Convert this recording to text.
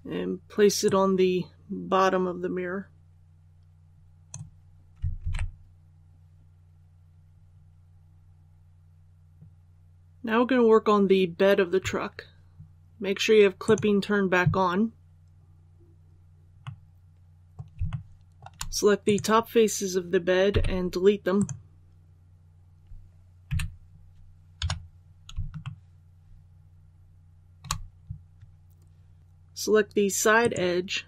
and place it on the bottom of the mirror. Now we're going to work on the bed of the truck. Make sure you have clipping turned back on. Select the top faces of the bed and delete them. Select the side edge